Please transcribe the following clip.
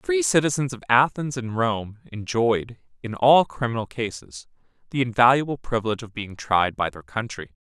Free citizens of Athens and Rome enjoyed, in all criminal cases, the invaluable privilege of being tried by their country.